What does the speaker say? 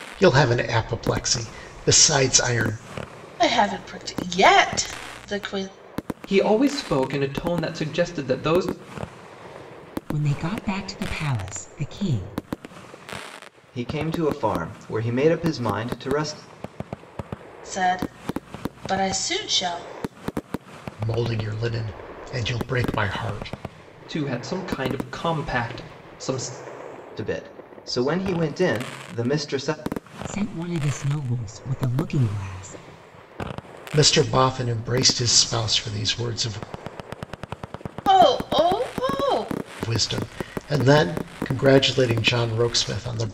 You'll have an apoplexy. Besides, Iron. I haven't pricked it yet, the Queen. He always spoke in a tone that suggested that those... When they got back to the palace, the king... He came to a farm, where he made up his mind to rest. Said, but I soon shall. Molding your linen, and you'll break my heart. Two had some kind of compact, to bed. So when he went in, the mistress sent one of his nobles with a looking glass. Mr. Boffin embraced his spouse for these words of wisdom, and then, congratulating John Rokesmith on the